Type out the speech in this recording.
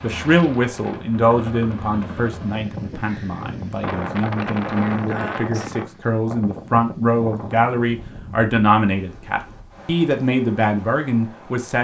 The shrill whistle indulged in upon the first night of the pantomime by those young gentlemen with the figure 6 curls in the front row of the gallery are denominated cattle. He that made the bad bargain was said